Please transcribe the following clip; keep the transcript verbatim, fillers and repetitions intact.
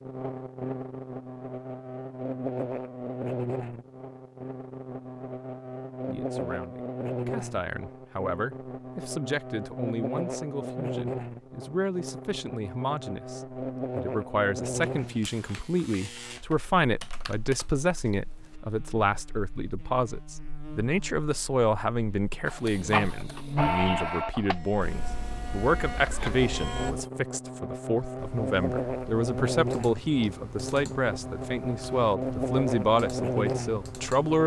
Surrounding. Cast iron, however, if subjected to only one single fusion, is rarely sufficiently homogeneous, and it requires a second fusion completely to refine it by dispossessing it of its last earthly deposits. The nature of the soil having been carefully examined by means of repeated borings, the work of excavation was fixed for the fourth of November. There was a perceptible heave of the slight breast that faintly swelled the flimsy bodice of white silk. Troubler